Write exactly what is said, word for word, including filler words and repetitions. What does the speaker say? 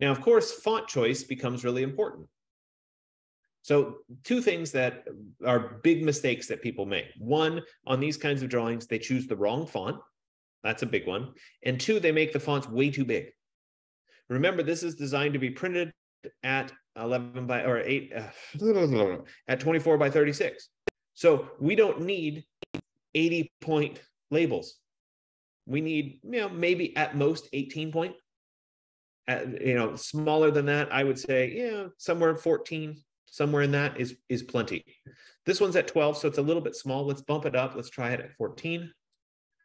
Now, of course, font choice becomes really important. So two things that are big mistakes that people make. One, on these kinds of drawings, they choose the wrong font. That's a big one. And two, they make the fonts way too big. Remember, this is designed to be printed at eleven by or eight uh, at twenty-four by thirty-six. So we don't need eighty point labels. We need, you know, maybe at most eighteen point. At, you know, smaller than that, I would say, yeah, somewhere fourteen, somewhere in that is is plenty. This one's at twelve, so it's a little bit small. Let's bump it up. Let's try it at fourteen.